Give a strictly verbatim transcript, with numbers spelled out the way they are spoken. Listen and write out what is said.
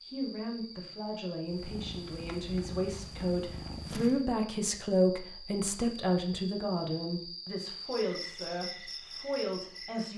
He rammed the flageolet impatiently into his waistcoat, threw back his cloak, and stepped out into the garden. "It is foiled, sir, foiled, as you